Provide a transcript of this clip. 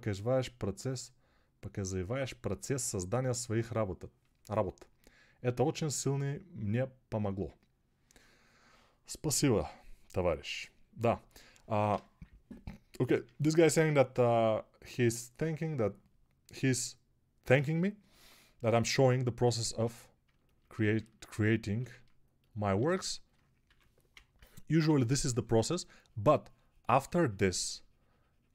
развиваешь процесс создания своих работ. Это очень сильно мне помогло. Спасибо, товарищ. Да. Okay, this guy is saying that he's thanking me that I'm showing the process of creating my works. Usually this is the process, but after this